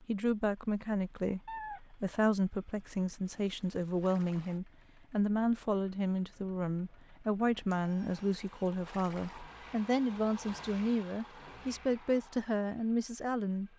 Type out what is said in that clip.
He drew back mechanically, 1,000 perplexing sensations overwhelming him, and the man followed him into the room, a white man, as Lucy called her father, and then advancing still nearer, he spoke both to her and Mrs. Allen.